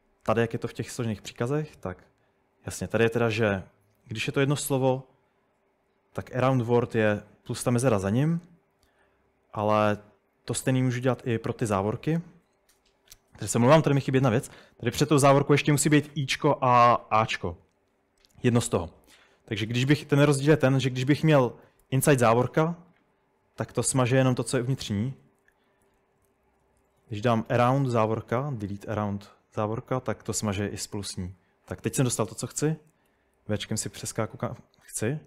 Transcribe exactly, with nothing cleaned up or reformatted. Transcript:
Tady, jak je to v těch složených příkazech, tak jasně, tady je teda, že když je to jedno slovo, tak around word je plus ta mezera za ním, ale to stejný můžu dělat i pro ty závorky. Takže se mluvám, tady mi chybí jedna věc. Tady před tou závorkou ještě musí být íčko a áčko. Jedno z toho. Takže když bych, ten rozdíl je ten, že když bych měl inside závorka, tak to smaže jenom to, co je uvnitřní. Když dám around závorka, delete around závorka, tak to smaže i spolu s ní. Tak teď jsem dostal to, co chci. Véčkem si přeskáku, kam chci.